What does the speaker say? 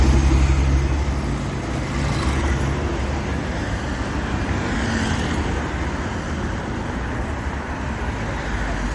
(no speech)